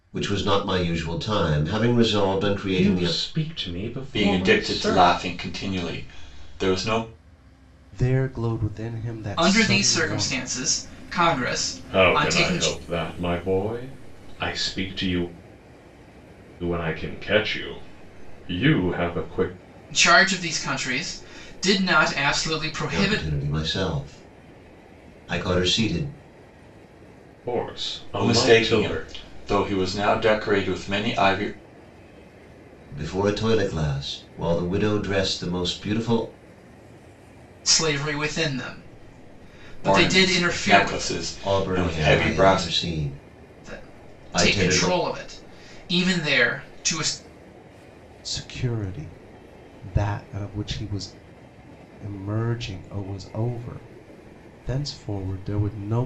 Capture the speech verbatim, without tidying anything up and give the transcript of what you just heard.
which was not my usual time, having resolved on creating you the... speak to me before being addicted to laughing continually. There was no... There glowed within him that... Under these circumstances, Congress... How on can taking I help that, my boy? I speak to you when I can catch you. You have a quick... charge of these countries did not absolutely prohibit... opportunity myself. I caught her seated. Horse. A mistaking her, though he was now decorated with many ivy... before a toilet glass, while the widow dressed the most beautiful... slavery within them. But they did interfere necklaces, with Auburn and with heavy brass scene. Take control of it. Even there, to a... security. That out of which he was emerging or was over. Thenceforward there would no